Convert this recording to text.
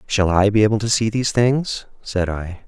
"Shall I be able to see these things?" said I.